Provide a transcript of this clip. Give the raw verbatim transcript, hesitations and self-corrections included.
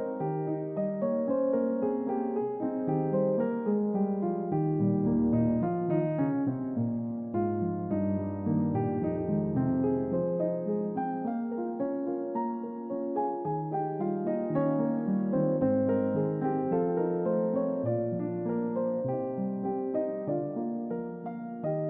(no speech)